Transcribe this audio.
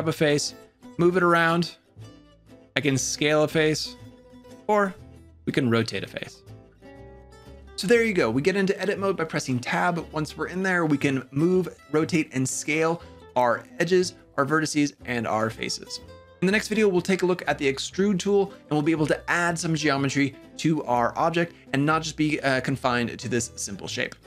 a face, move it around. I can scale a face, or we can rotate a face. So there you go. We get into edit mode by pressing tab. Once we're in there, we can move, rotate, and scale our edges, our vertices, and our faces. In the next video, we'll take a look at the extrude tool, and we'll be able to add some geometry to our object and not just be confined to this simple shape.